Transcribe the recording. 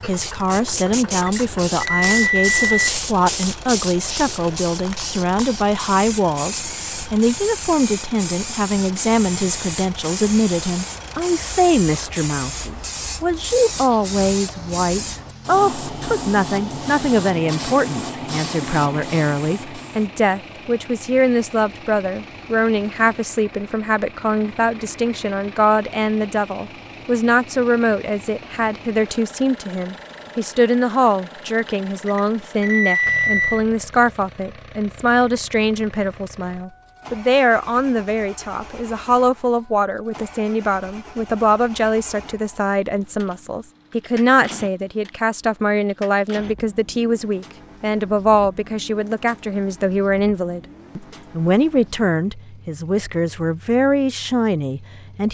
His car set him down before the iron gates of a squat and ugly stucco building surrounded by high walls, and the uniformed attendant, having examined his credentials, admitted him. "I say, Mr. Mousey, was you always white?" "Oh, 'twas nothing of any importance," answered Prowler airily. And Death, which was here in this loved brother, groaning half asleep and from habit calling without distinction on God and the devil, was not so remote as it had hitherto seemed to him. He stood in the hall, jerking his long, thin neck and pulling the scarf off it, and smiled a strange and pitiful smile. But there, on the very top, is a hollow full of water with a sandy bottom, with a blob of jelly stuck to the side and some mussels. He could not say that he had cast off Marya Nikolaevna because the tea was weak, and above all because she would look after him as though he were an invalid. And when he returned, his whiskers were very shiny, and